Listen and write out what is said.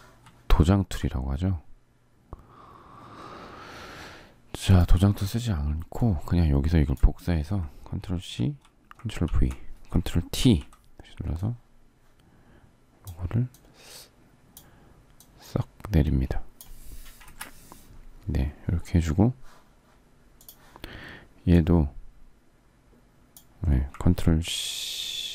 도장툴이라고 하죠. 자, 도장툴 쓰지 않고 그냥 여기서 이걸 복사해서 컨트롤 C, 컨트롤 V, 컨트롤 T 다시 눌러서 이거를 싹 내립니다. 네, 이렇게 해주고 얘도 네, 컨트롤 C